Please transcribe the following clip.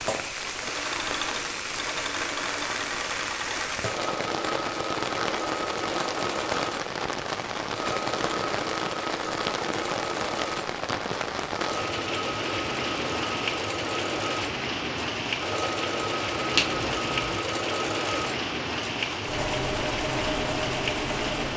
(no speech)